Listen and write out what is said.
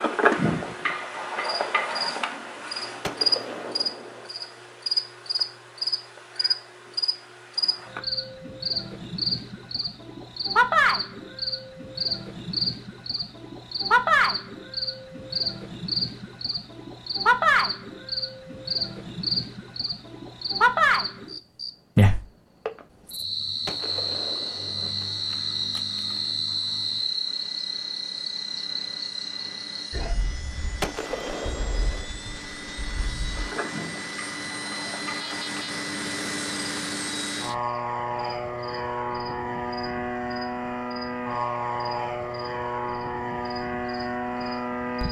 (no speech)